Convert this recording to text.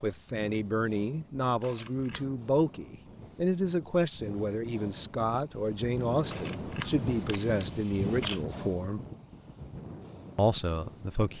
With Fanny Burney, novels grew too bulky, and it is a question whether even Scott or Jane Austen should be possessed in the original form. Also, the folk